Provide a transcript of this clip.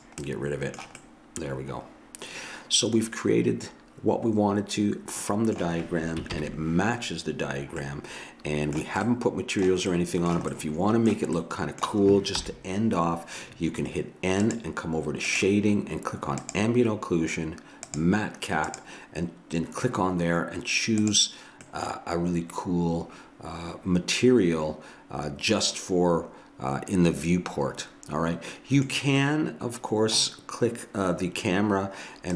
Get rid of it. There we go. So we've created what we wanted to from the diagram, and it matches the diagram, and we haven't put materials or anything on it. But if you want to make it look kind of cool, just to end off, you can hit N and come over to shading and click on ambient occlusion, matte cap, and then click on there and choose a really cool material just for in the viewport. All right, you can of course click the camera and